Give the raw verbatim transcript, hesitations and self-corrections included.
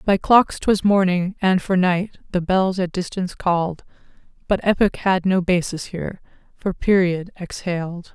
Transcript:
By clocks 'twas morning, and for night the bells at distance called, but epoch had no basis here, for period exhaled.